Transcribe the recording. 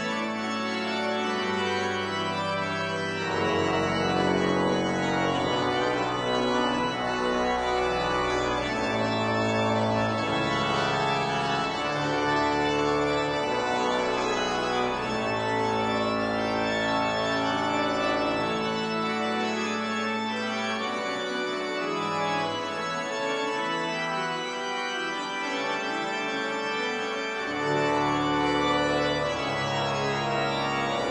(no speech)